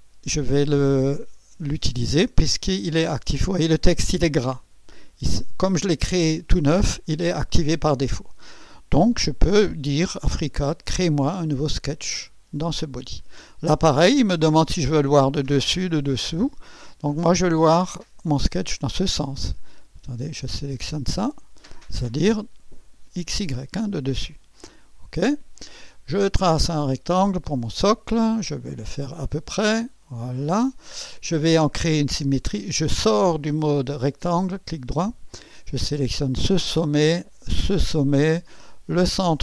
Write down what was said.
je vais l'utiliser puisqu'il est actif. Vous voyez, le texte il est gras. Comme je l'ai créé tout neuf, il est activé par défaut. Donc je peux dire à FreeCAD, crée-moi un nouveau sketch dans ce body. Là pareil, il me demande si je veux le voir de dessus, de dessous. Donc moi je veux le voir mon sketch dans ce sens. Attendez, je sélectionne ça, c'est-à-dire XY, de dessus. Ok. Je trace un rectangle pour mon socle, je vais le faire à peu près. Voilà. Je vais en créer une symétrie. Je sors du mode rectangle, clic droit. Je sélectionne ce sommet, le centre